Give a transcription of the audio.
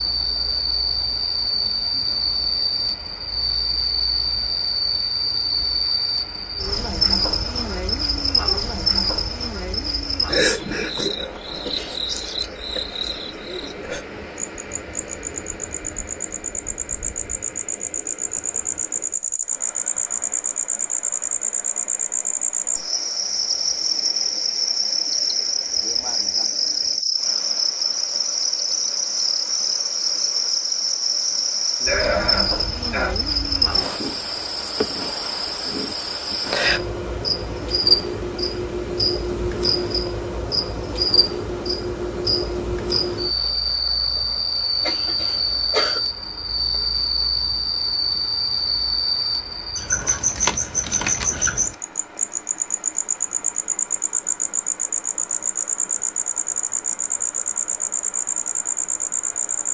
(no speech)